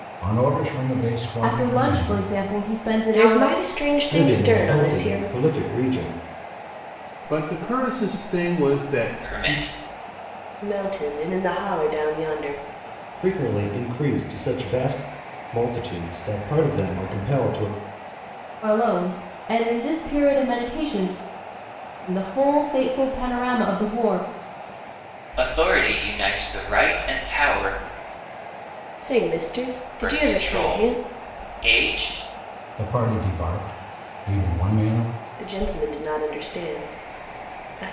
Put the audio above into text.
On orders from the base squadron. After lunch, for example, he spends an hour... There's mighty strange things stirring on this here. Prolific region. But the closest thing was that... Hermit. Mountain and in the hollow down yonder. Frequently increased to such vast multitudes that part of them are compelled to... alone, and in this period of meditation, in the whole fateful panorama of the war. Authority unites the right and power. Say, mister, did you understand him? Age? The party debarked, leaving one man. The gentleman did not understand.